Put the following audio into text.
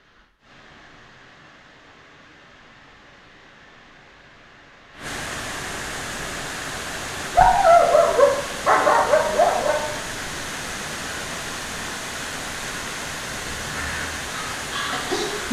(no speech)